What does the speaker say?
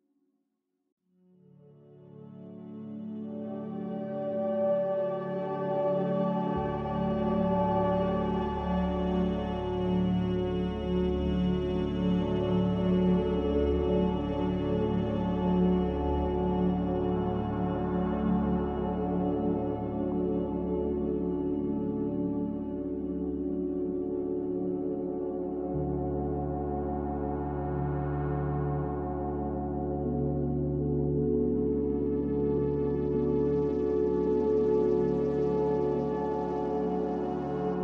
(no speech)